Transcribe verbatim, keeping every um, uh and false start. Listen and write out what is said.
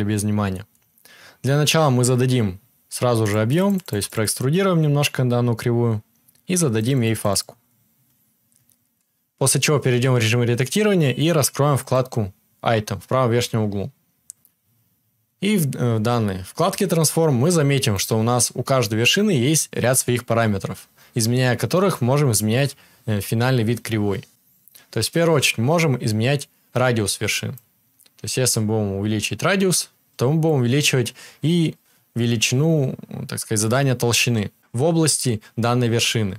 без внимания. Для начала мы зададим сразу же объем, то есть проэкструдируем немножко данную кривую и зададим ей фаску. После чего перейдем в режим редактирования и раскроем вкладку Item в правом верхнем углу. И в, в данной вкладке Transform мы заметим, что у нас у каждой вершины есть ряд своих параметров, изменяя которых можем изменять э, финальный вид кривой. То есть в первую очередь можем изменять радиус вершин. То есть если мы будем увеличить радиус, то мы будем увеличивать и величину, так сказать, задания толщины в области данной вершины.